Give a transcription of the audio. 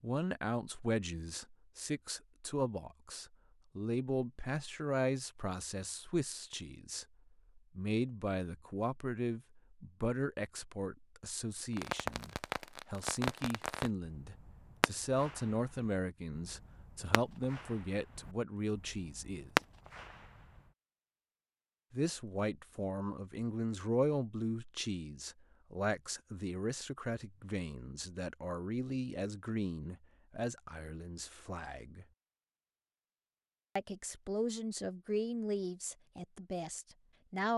1 ounce wedges, 6 to a box, labeled pasteurized processed Swiss cheese, made by the Cooperative Butter Export Association, Helsinki, Finland, to sell to North Americans to help them forget what real cheese is. This white form of England's royal blue cheese lacks the aristocratic veins that are really as green as Ireland's flag. Like explosions of green leaves at the best. Now